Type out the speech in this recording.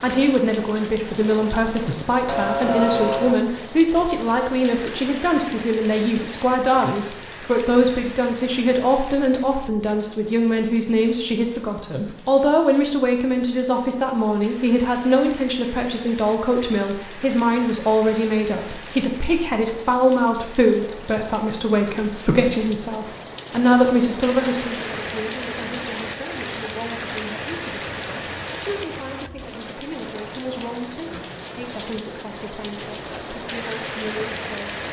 And he would never go and fish for the mill on purpose to spite her, an innocent woman, who thought it likely enough that she had danced with him in their youth at Squire Darley's, for at those big dances she had often and often danced with young men whose names she had forgotten. Although when Mr. Wakeham entered his office that morning he had had no intention of purchasing Dorlcote Mill, his mind was already made up. "He's a pig-headed, foul-mouthed fool," burst out Mr. Wakeham, forgetting himself. And now that Mrs. Tulliver had come